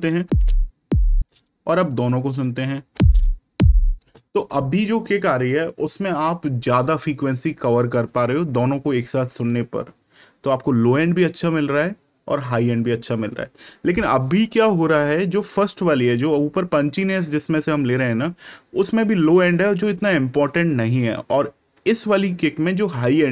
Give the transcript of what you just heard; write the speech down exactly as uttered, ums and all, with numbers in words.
सुनते हैं और अब दोनों को सुनते हैं। तो अभी जो किक आ रही है उसमें आप ज़्यादा फ्रीक्वेंसी कवर कर पा रहे हो दोनों को एक साथ सुनने पर, तो आपको लो एंड भी अच्छा मिल रहा है और हाई एंड भी अच्छा मिल रहा है। लेकिन अभी क्या हो रहा है, जो फर्स्ट वाली है, जो ऊपर पंचीनेस जिसमें से हम ले रहे हैं ना, उसमें भी लो एंड है जो इतना इम्पोर्टेंट नहीं है, और इस वाली किक में जो हाई एंड